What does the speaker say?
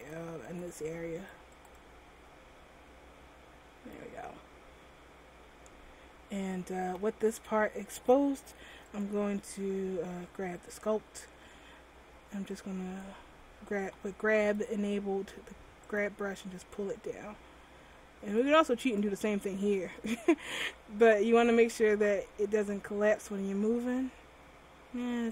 in this area. There we go. And with this part exposed, I'm going to grab the sculpt. I'm just going to grab the enabled grab brush and just pull it down. And we can also cheat and do the same thing here. But you want to make sure that it doesn't collapse when you're moving.